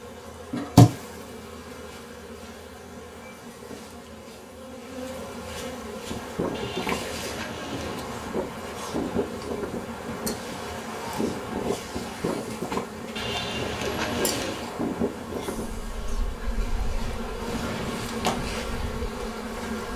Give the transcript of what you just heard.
(no speech)